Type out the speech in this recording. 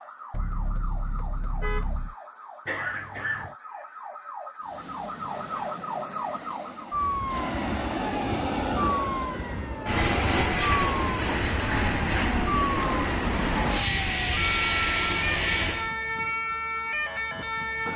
(no speech)